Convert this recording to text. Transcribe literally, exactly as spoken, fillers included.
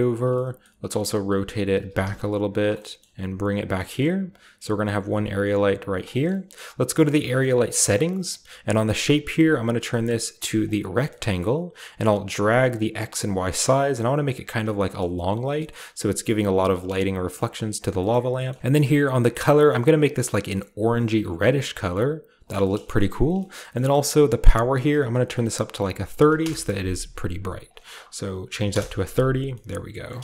over. Let's also rotate it back a little bit and bring it back here. So we're going to have one area light right here. Let's go to the area light settings, and on the shape here, I'm going to turn this to the rectangle, and I'll drag the X and Y size, and I want to make it kind of like a long light, so it's giving a lot of lighting or reflections to the lava lamp. And then here on the color, I'm going to make this like an orangey reddish color. That'll look pretty cool. And then also the power here, I'm going to turn this up to like a thirty so that it is pretty bright. So change that to a thirty. There we go.